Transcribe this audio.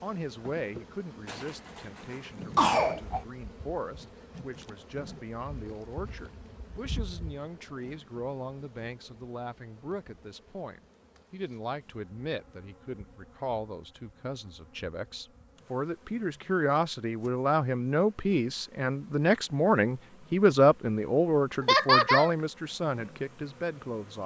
On his way he couldn't resist the temptation to run over to the Green Forest, which was just beyond the Old Orchard. Bushes and young trees grow along the banks of the Laughing Brook at this point. He didn't like to admit that he couldn't recall those two cousins of Chebec's, or that Peter's curiosity would allow him no peace, and the next morning he was up in the Old Orchard before jolly Mr. Sun had kicked his bedclothes off.